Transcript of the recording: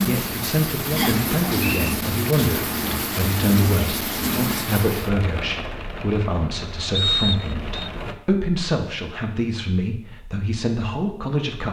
centre of London, Temple again. And he wondered, when he turned away, what Abbot Burghersh would have answered to so frank a note. Pope himself shall have these from me, though he send the whole College of